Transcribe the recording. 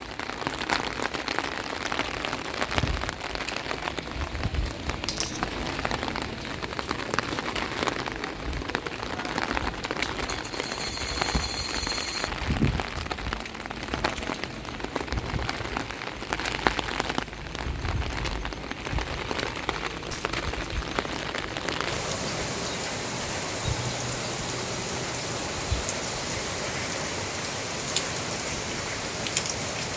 (no speech)